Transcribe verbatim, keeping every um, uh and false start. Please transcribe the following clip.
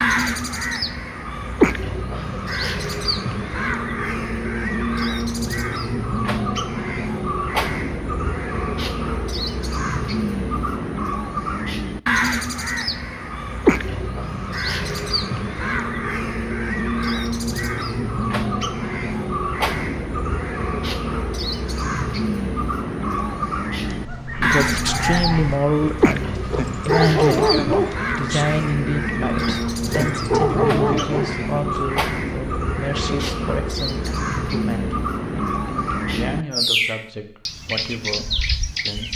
Extremely moral and design indeed lights, sensitively reduce object mercies for excellent humanity. Any other subject, whatever, then